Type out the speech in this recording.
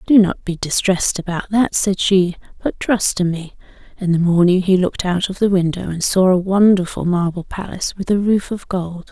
"Do not be distressed about that," said she, "but trust in me." In the morning he looked out of the window and saw a wonderful marble palace with a roof of gold.